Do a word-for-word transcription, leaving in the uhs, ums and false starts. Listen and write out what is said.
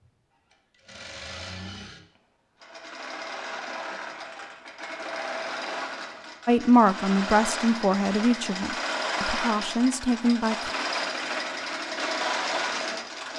White mark on the breast and forehead of each of them. The precautions taken by